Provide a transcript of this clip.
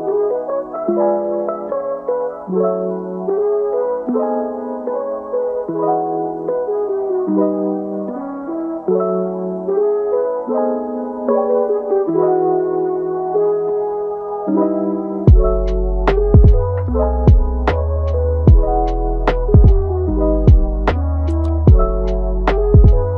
(no speech)